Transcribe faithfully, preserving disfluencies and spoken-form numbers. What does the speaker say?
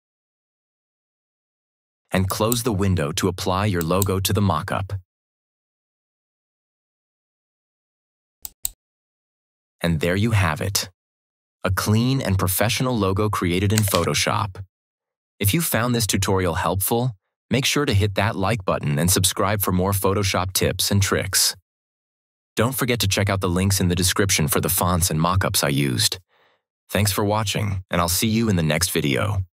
and close the window to apply your logo to the mockup. And there you have it, a clean and professional logo created in Photoshop. If you found this tutorial helpful, make sure to hit that like button and subscribe for more Photoshop tips and tricks. Don't forget to check out the links in the description for the fonts and mockups I used. Thanks for watching, and I'll see you in the next video.